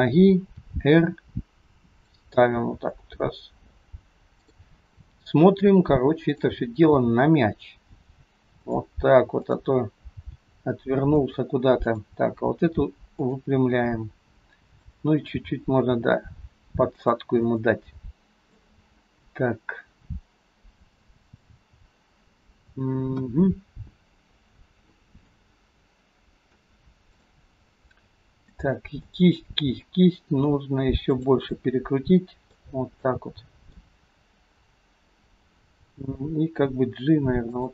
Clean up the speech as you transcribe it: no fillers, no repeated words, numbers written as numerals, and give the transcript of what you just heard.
ноги, R, ставим вот так вот раз. Смотрим, короче, это все дело на мяч. Вот так вот, а то отвернулся куда-то. Так, а вот эту выпрямляем. Ну и чуть-чуть можно, да, подсадку ему дать. Так. Угу. Так, и кисть нужно еще больше перекрутить. Вот так вот. И как бы G, наверное, вот